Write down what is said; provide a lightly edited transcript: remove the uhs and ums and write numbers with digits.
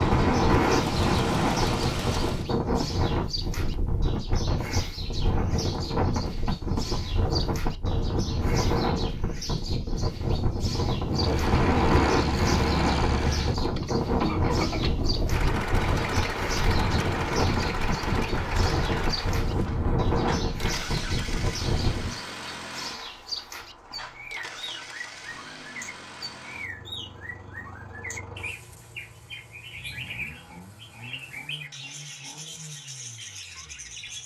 (no speech)